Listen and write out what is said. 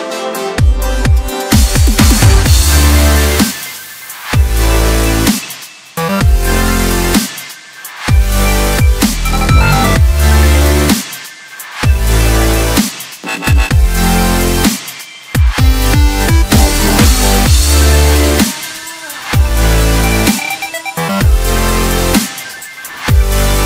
(no speech)